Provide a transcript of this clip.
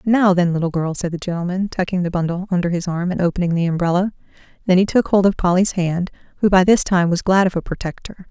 "Now then, little girl," said the gentleman, tucking the bundle under his arm and opening the umbrella. Then he took hold of Polly's hand, who by this time was glad of a protector.